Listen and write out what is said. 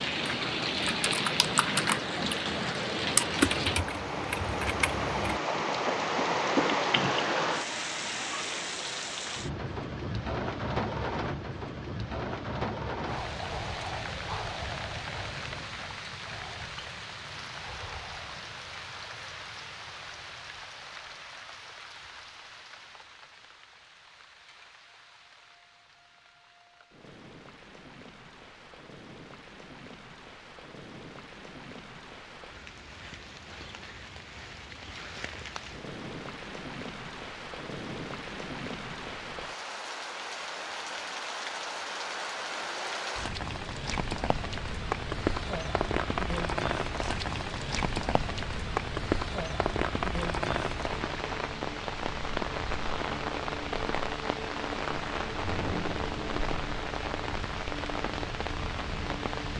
(no speech)